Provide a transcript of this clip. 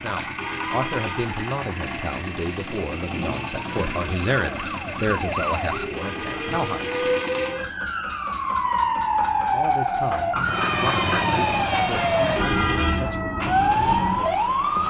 Now, Arthur had been to Nottingham Town the day before, and had not set forth on his errand, there to sell a half-score of cowhides. All this time, Nottingham had such